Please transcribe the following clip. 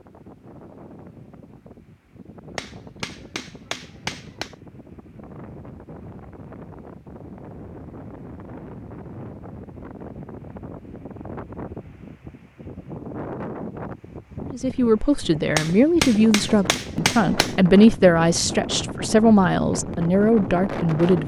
As if you were posted there merely to view the struggle. In front, and beneath their eyes stretched for several miles, a narrow, dark, and wooded